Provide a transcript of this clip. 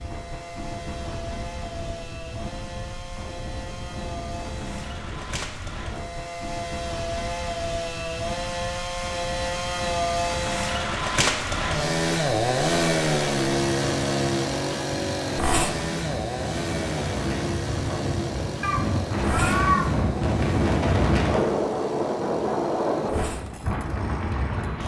(no speech)